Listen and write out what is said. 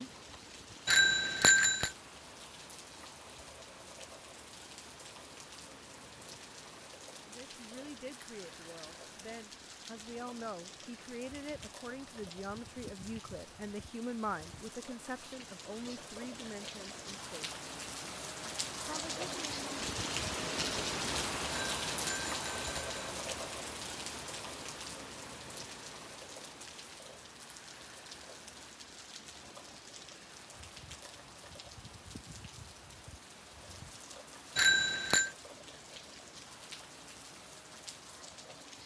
Really did create the world. Then, as we all know, he created it according to the geometry of Euclid and the human mind, with the conception of only 3 dimensions in space.